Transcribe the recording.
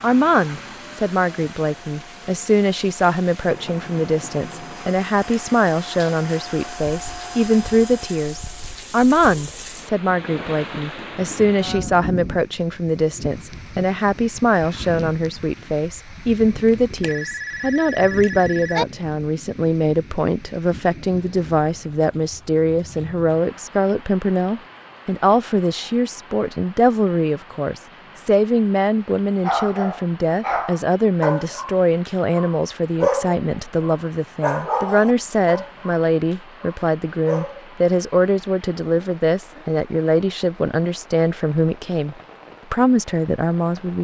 "Armand," said Marguerite Blakeney, as soon as she saw him approaching from the distance, and a happy smile shone on her sweet face, even through the tears. "Armand," said Marguerite Blakeney, as soon as she saw him approaching from the distance, and a happy smile shone on her sweet face, even through the tears. Had not everybody about town recently made a point of affecting the device of that mysterious and heroic Scarlet Pimpernel? And all for the sheer sport and devilry, of course, saving men, women, and children from death, as other men destroy and kill animals for the excitement, the love of the thing. "The runner said, my lady," replied the groom, "that his orders were to deliver this, and that your ladyship would understand from whom it came." Promised her that Armand would